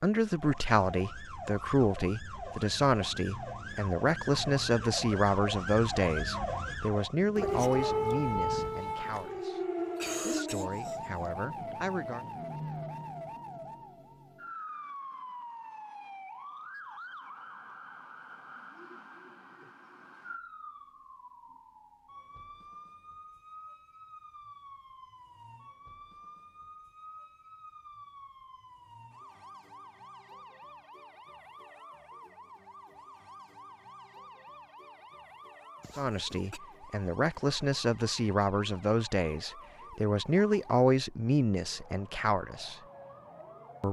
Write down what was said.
Under the brutality, the cruelty, the dishonesty, and the recklessness of the sea robbers of those days, there was nearly always meanness and cowardice. This story, however, I regard... Dishonesty, and the recklessness of the sea robbers of those days, there was nearly always meanness and cowardice.